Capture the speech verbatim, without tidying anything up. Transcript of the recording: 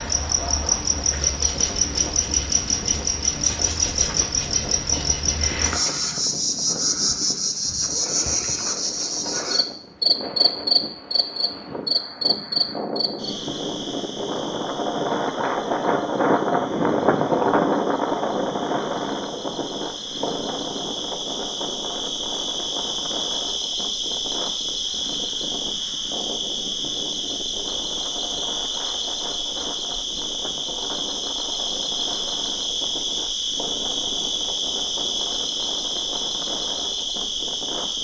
(no speech)